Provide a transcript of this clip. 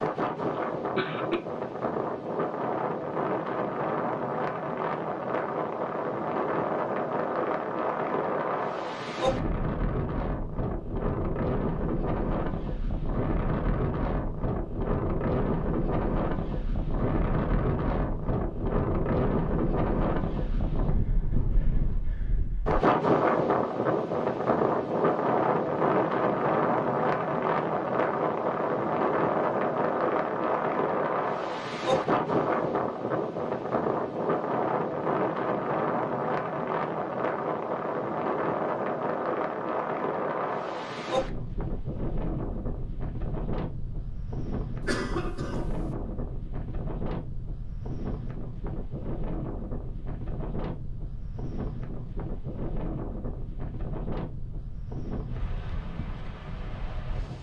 (no speech)